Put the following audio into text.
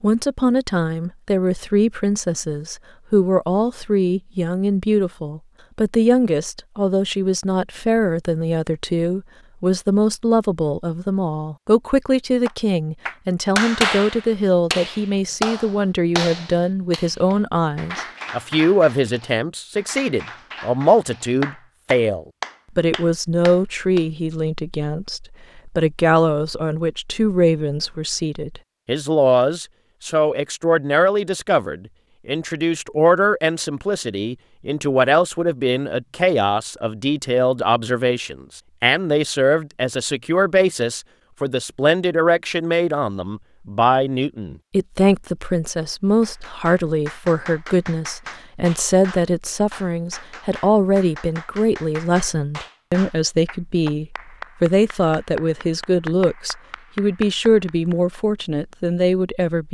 Once upon a time, there were 3 princesses, who were all 3 young and beautiful, but the youngest, although she was not fairer than the other 2, was the most lovable of them all. Go quickly to the king, and tell him to go to the hill that he may see the wonder you have done with his own eyes. A few of his attempts succeeded, a multitude failed. But it was no tree he leant against, but a gallows on which 2 ravens were seated. His laws, so extraordinarily discovered, introduced order and simplicity into what else would have been a chaos of detailed observations, and they served as a secure basis for the splendid erection made on them by Newton. It thanked the princess most heartily for her goodness, and said that its sufferings had already been greatly lessened, as they could be, for they thought that with his good looks he would be sure to be more fortunate than they would ever be.